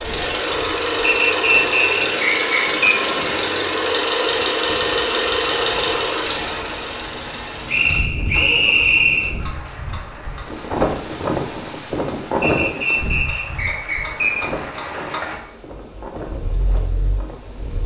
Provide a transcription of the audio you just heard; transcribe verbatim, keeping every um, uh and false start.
(no speech)